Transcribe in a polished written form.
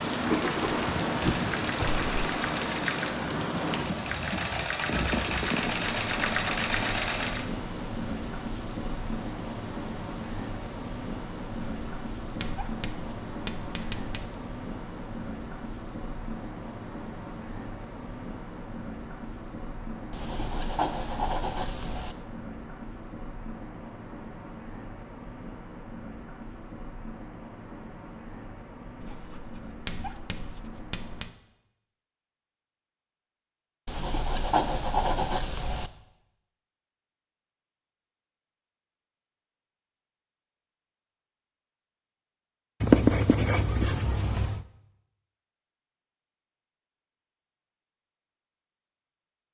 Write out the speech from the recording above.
(no speech)